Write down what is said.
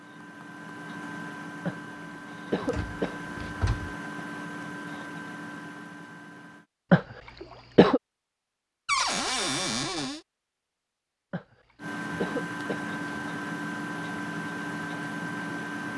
(no speech)